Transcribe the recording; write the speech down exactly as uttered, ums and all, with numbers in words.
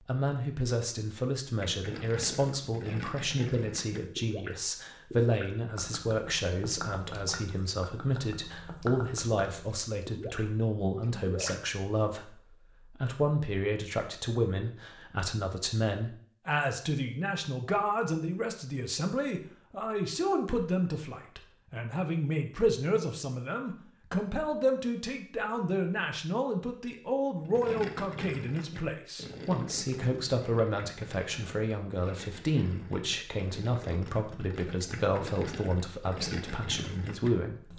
a man who possessed in fullest measure the irresponsible impressionability of genius. Verlaine, as his work shows, and as he himself admitted, all his life oscillated between normal and homosexual love. At one period attracted to women, at another to men. As to the National Guards and the rest of the Assembly, I soon put them to flight, and having made prisoners of some of them, compelled them to take down their national and put the old royal cockade in its place. Once he coaxed up a romantic affection for a young girl of fifteen, which came to nothing, probably because the girl felt the want of absolute passion in his wooing.